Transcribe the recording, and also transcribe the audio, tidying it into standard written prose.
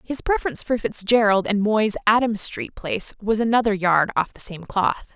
His preference for Fitzgerald and Moy's Adams Street place was another yard off the same cloth.